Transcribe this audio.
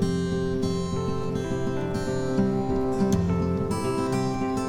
(no speech)